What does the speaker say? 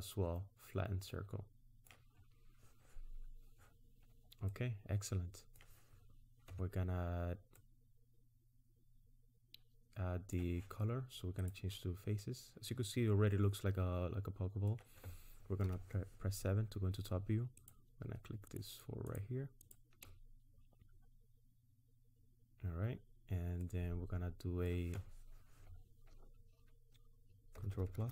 as well, flattened circle. Okay, excellent. We're gonna add the color, so we're gonna change to faces. As you can see, it already looks like a Pokeball. We're gonna press 7 to go into top view. I'm gonna click this 4 right here. All right, and then we're gonna do a Control+,